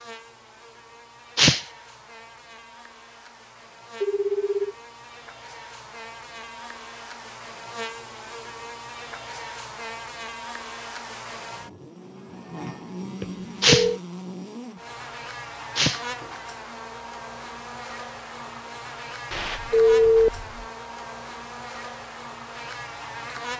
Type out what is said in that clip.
(no speech)